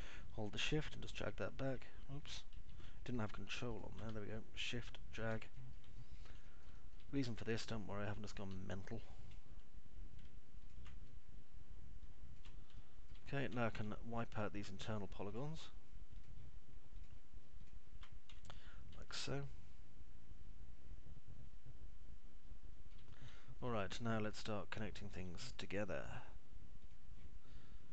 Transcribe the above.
hold the shift and just drag that back. Oops, didn't have control on there. There we go. Shift, drag. Reason for this, don't worry, I haven't just gone mental. Okay, now I can wipe out these internal polygons, like so. Alright, now let's start connecting things together.